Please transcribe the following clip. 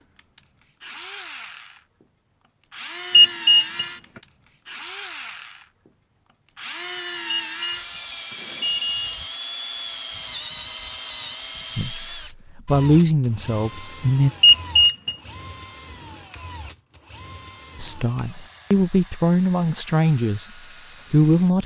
while losing themselves in their sky. They will be thrown among strangers who will not